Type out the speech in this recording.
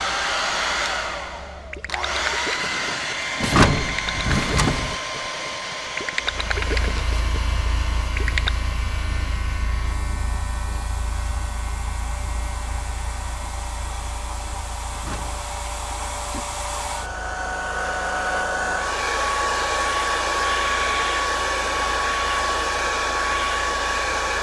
(no speech)